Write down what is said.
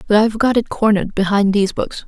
but I've got it cornered behind these books.